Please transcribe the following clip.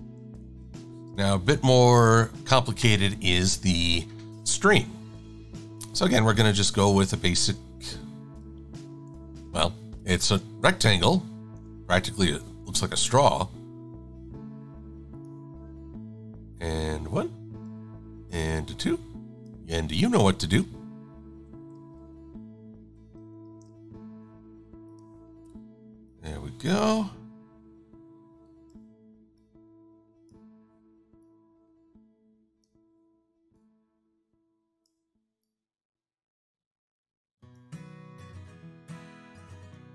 Now, a bit more complicated is the stream. So again, we're going to just go with a basic, well, it's a rectangle. Practically, it looks like a straw. And 1, and 2, and you know what to do. There we go.